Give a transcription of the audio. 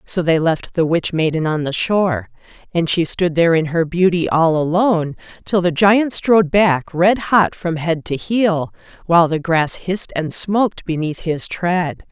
So they left the witch maiden on the shore, and she stood there in her beauty all alone, till the giant strode back red hot from head to heel, while the grass hissed and smoked beneath his tread.